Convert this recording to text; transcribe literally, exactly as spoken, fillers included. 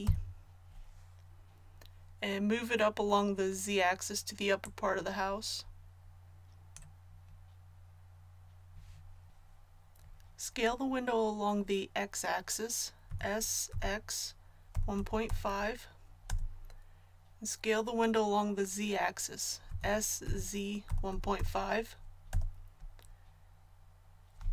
and move it up along the z-axis to the upper part of the house. Scale the window along the x-axis, S X one point five, and scale the window along the z-axis, S Z one point five.